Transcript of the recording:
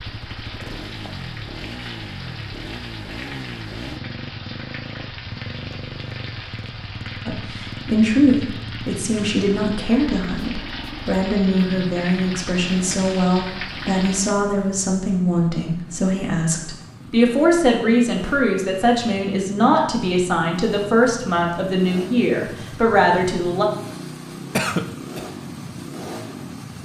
In truth, it seemed she did not care to hide. Brandon knew her varying expressions so well that he saw there was something wanting, so he asked, "The aforesaid reason proves that such moon is not to be assigned to the first month of the new year, but rather to the